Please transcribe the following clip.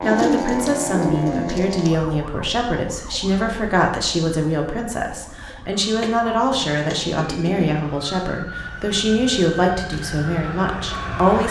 Now that the Princess Sunbeam appeared to be only a poor shepherdess, she never forgot that she was a real princess, and she was not at all sure that she ought to marry a humble shepherd, though she knew she would like to do so very much. Always